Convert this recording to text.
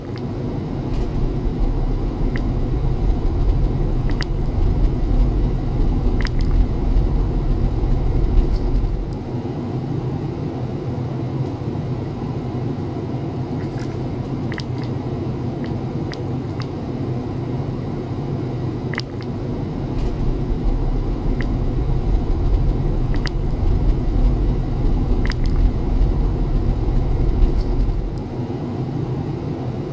(no speech)